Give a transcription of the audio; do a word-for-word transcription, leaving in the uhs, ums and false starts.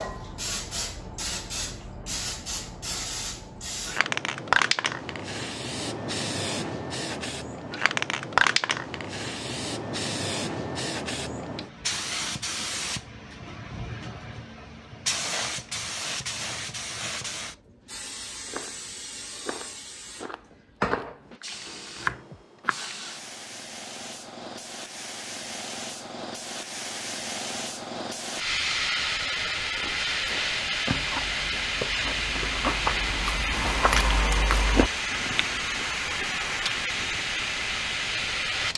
(no speech)